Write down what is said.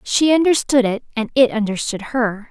She understood it, and it understood her.